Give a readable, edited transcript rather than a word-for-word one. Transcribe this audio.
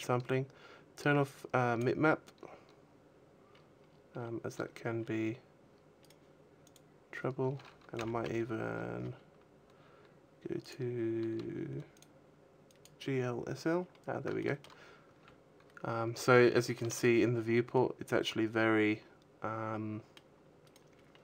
sampling. Turn off mipmap, as that can be trouble, and I might even go to GLSL. There we go. So as you can see in the viewport, it's actually very